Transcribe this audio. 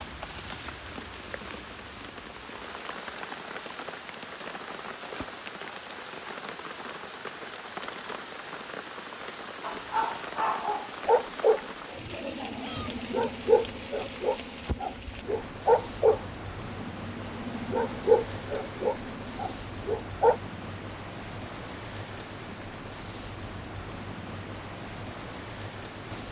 (no speech)